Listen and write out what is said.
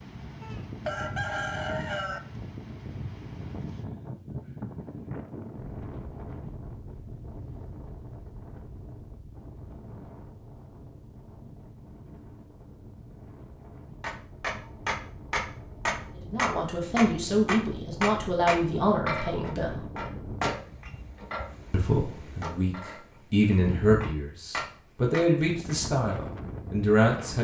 They did not want to offend you so deeply as not to allow you the honor of paying the bill. And weak, even in her years. But they had reached the stile, and Durrance had